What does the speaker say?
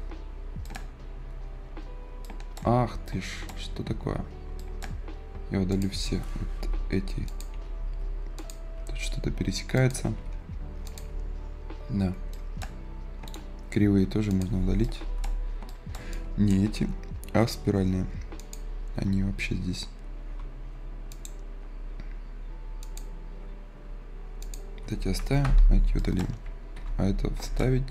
Ах ты ж, что такое? Я удалю все вот эти. Тут что-то пересекается. Да. Кривые тоже можно удалить. Не эти, а спиральные. Они вообще здесь. Эти оставим, эти удалим. А это вставить.